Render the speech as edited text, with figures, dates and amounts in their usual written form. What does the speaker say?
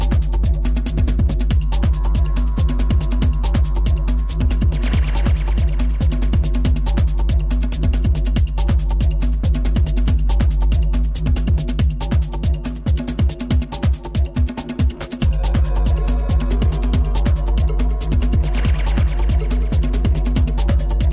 (no speech)